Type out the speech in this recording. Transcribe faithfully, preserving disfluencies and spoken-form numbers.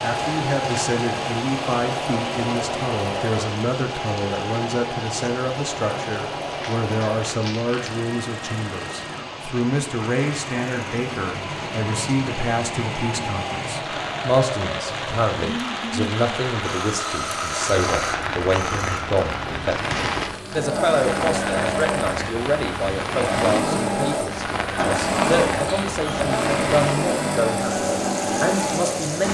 After you have descended eighty-five feet in this tunnel, there is another tunnel that runs up to the center of the structure where there are some large rooms or chambers. Through Mister Ray Stannard Baker, I received a pass to the peace conference. Marston's, apparently, is of nothing but the whiskey and soda the waiting had gone infected. There's a fellow across there who's recognised you already by your photographs and papers. Yes, the conversation has done more going on. And must be many